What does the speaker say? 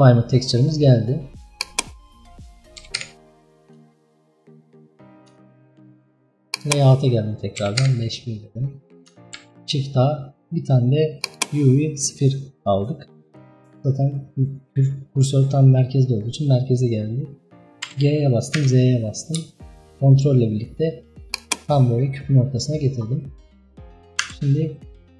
Maymun texture'ımız geldi. Layout'a geldim tekrardan 5000 dedim. Çift A, bir tane de UV sphere aldık. Zaten kursör tam merkezde olduğu için merkeze geldi. G'ye bastım, Z'ye bastım. Kontrolle birlikte tam böyle küpün ortasına getirdim. Şimdi